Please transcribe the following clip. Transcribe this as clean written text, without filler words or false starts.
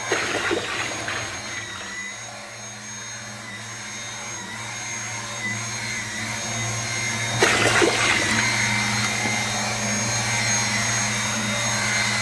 (no speech)